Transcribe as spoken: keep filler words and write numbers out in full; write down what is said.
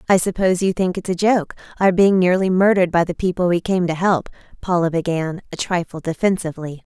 I suppose you think it's a joke, our being nearly murdered by the people we came to help, Paula began, a trifle defensively.